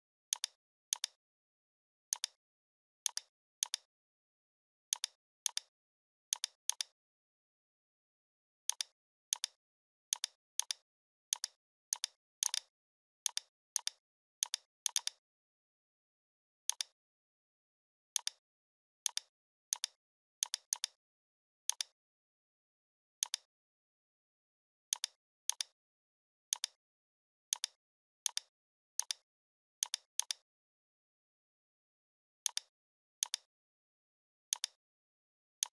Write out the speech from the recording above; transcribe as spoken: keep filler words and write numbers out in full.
(no speech)